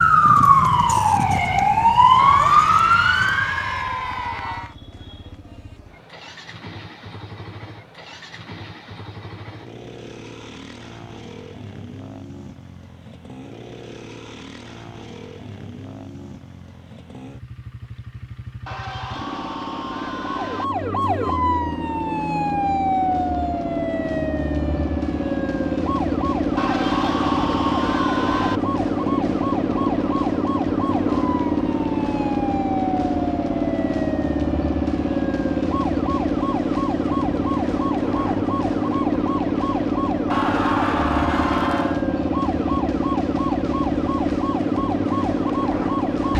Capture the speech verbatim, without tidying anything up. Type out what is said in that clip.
(no speech)